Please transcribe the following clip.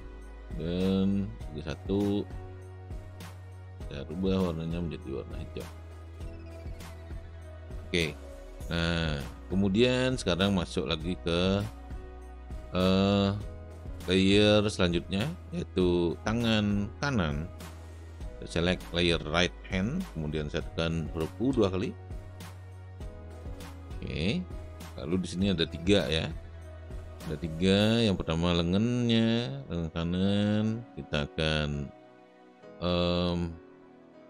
Dan 1 saya rubah warnanya menjadi warna hijau. Oke, nah kemudian sekarang masuk lagi ke layer selanjutnya, yaitu tangan kanan. Select layer right hand, kemudian saya tekan huruf U 2 kali. Oke, lalu di sini ada 3 ya. Ada 3. Yang pertama lengan kanan, kita akan